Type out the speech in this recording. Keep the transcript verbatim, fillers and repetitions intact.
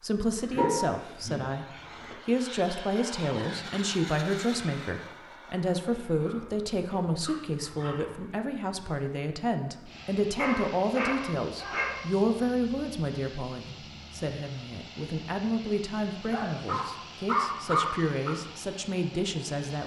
"Simplicity itself," said I. "He is dressed by his tailors, and she by her dressmaker. And as for food, they take home a suitcase full of it from every house party they attend, and attend to all the details. Your very words, my dear Pauline," said Henriette, with an admirably timed break in her voice. "Cakes, such purees, such made dishes as that